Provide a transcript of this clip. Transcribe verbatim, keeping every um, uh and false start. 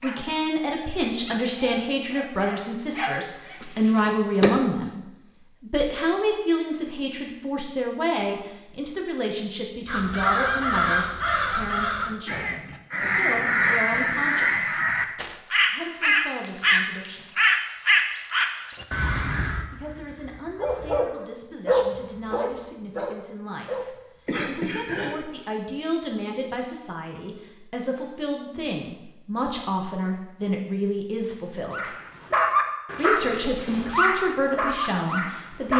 We can, at a pinch, understand hatred of brothers and sisters and rivalry among them. But how may feelings of hatred force their way into the relationship between daughter and mother, parents and children? Still, they are unconscious. How does one solve this contradiction? Because there is an unmistakable disposition to deny their significance in life, and to set forth the ideal demanded by society as a fulfilled thing, much oftener than it really is fulfilled. Research has incontrovertibly shown that the